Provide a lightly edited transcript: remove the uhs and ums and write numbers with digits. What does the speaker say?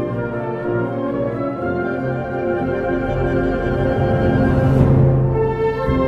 (no speech)